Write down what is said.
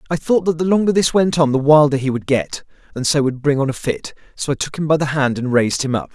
I thought that the longer this went on, the wilder he would get, and so would bring on a fit, so I took him by the hand and raised him up.